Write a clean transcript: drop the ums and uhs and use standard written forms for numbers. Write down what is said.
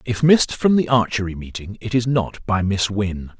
If missed from the archery meeting, it is not by Miss Wynne.